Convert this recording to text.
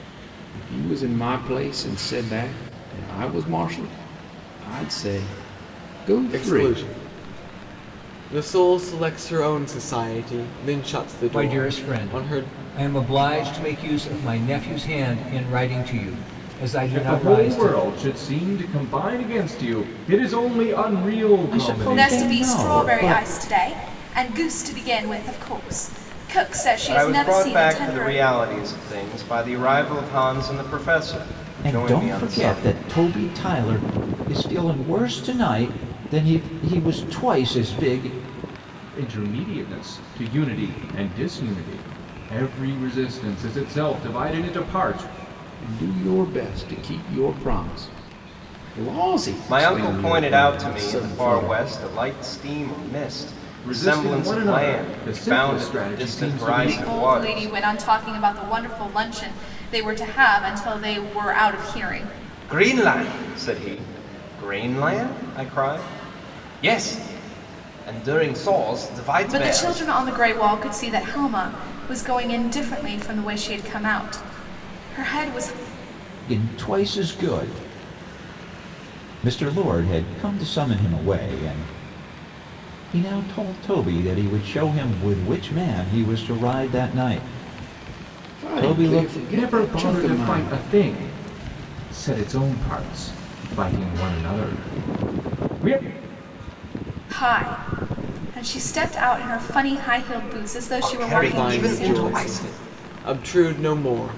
If you was in my place and said that, and I was marshal, I'd say, go free. Exclusion. The soul selects her own society, then shuts the door. My dearest friend, I am obliged to make use of my nephew's hand in writing to you, as I do not rise to... If the whole world should seem to combine against you, it is only unreal combination. There's to be strawberry ice today, and goose to begin with, of course. Cook says she has never seen a I was brought back to the realities of things by the arrival of Hans and the professor. And don't forget that Toby Tyler is feeling worse tonight than he was twice as big. Intermediateness to unity and disunity. Every resistance is itself divided into parts. Do your best to keep your promise. Lawsy. My uncle pointed out to me in the far west a light steam or mist, resemblance of land, bounded the distant horizon of water. The old lady went on talking about the wonderful luncheon they were to have until they were out of hearing. Greenland, said he. Greenland? I cried. Yes. And during thaws, the white bears. But the children on the Grey Wall could see that Helma was going in differently from the way she had come out. Her head was twice as good. Mr. Lord had come to summon him away, and he now told Toby that he would show him with which man he was to ride that night. Toby looked... Never bothered to fight a thing. Set its own parts, fighting one another. Whip! Hi. And she stepped out in her funny high-heeled boots as though she were walking even into Iceland. Obtrude no more.